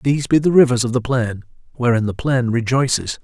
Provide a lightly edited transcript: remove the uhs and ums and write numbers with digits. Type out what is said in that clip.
These be the rivers of the plain, wherein the plain rejoices.